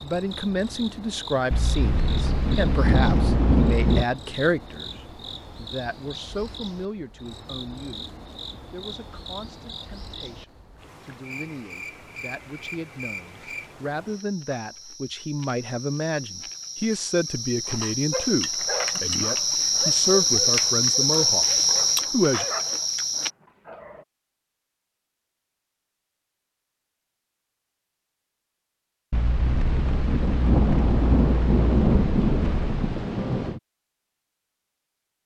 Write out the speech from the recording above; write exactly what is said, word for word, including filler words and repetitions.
But in commencing to describe scenes, and perhaps he may add characters that were so familiar to his own youth, there was a constant temptation to delineate that which he had known, rather than that which he might have imagined. He is said to be a Canadian too, and yet he served with our friends the Mohawks, who as